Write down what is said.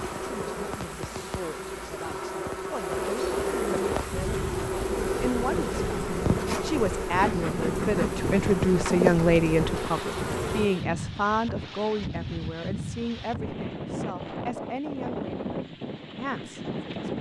In one respect, she was admirably fitted to introduce a young lady into public, being as fond of going everywhere and seeing everything herself as any young lady. Hence,